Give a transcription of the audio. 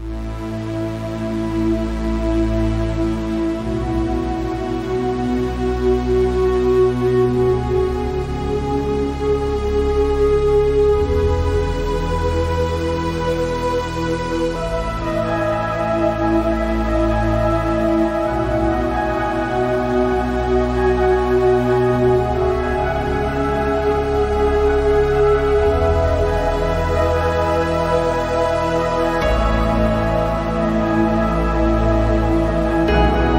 (no speech)